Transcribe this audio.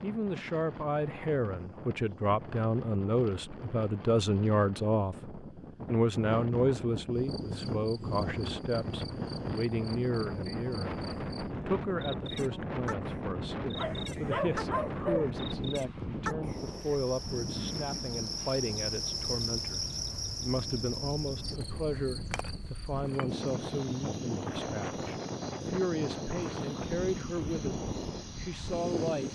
Even the sharp-eyed heron, which had dropped down unnoticed about a dozen yards off, and was now noiselessly, with slow, cautious steps, wading nearer and nearer, took her at the first glance for a stick. With a hiss, it curves its neck and turns the foil upwards, snapping and fighting at its tormentors. It must have been almost a pleasure to find oneself so neatly dispatched. Furious pacing carried her with it. She saw light